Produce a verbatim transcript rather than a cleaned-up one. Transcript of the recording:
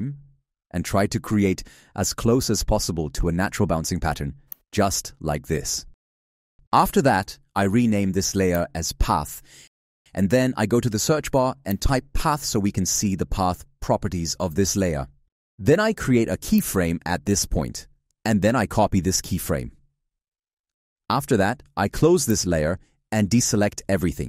and try to create as close as possible to a natural bouncing pattern, just like this. After that, I rename this layer as path, and then I go to the search bar and type path so we can see the path properties of this layer. Then I create a keyframe at this point, and then I copy this keyframe. After that, I close this layer and deselect everything.